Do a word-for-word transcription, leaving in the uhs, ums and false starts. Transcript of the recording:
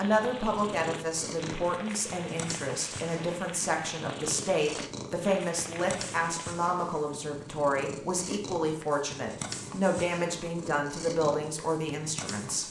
Another public edifice of importance and interest in a different section of the state, the famous Lick Astronomical Observatory, was equally fortunate, no damage being done to the buildings or the instruments.